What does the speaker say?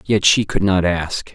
Yet she could not ask.